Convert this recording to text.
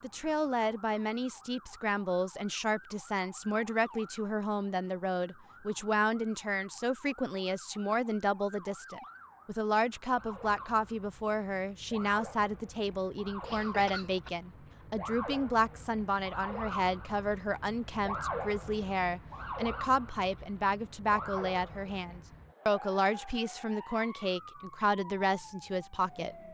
The trail led by many steep scrambles and sharp descents more directly to her home than the road, which wound and turned so frequently as to more than double the distance. With a large cup of black coffee before her, she now sat at the table eating cornbread and bacon. A drooping black sunbonnet on her head covered her unkempt, grizzly hair, and a cob pipe and bag of tobacco lay at her hand. She broke a large piece from the corn cake and crowded the rest into his pocket.